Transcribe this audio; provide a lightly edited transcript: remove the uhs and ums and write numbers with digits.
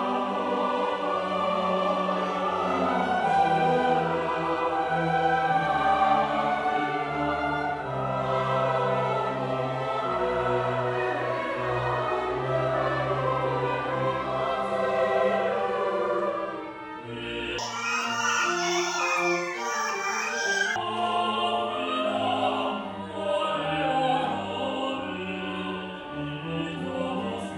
(no speech)